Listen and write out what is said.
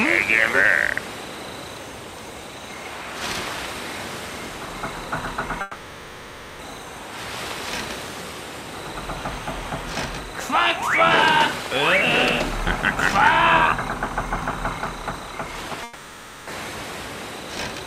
(no speech)